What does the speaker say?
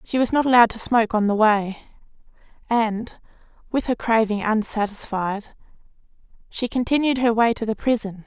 She was not allowed to smoke on the way, and, with her craving unsatisfied, she continued her way to the prison.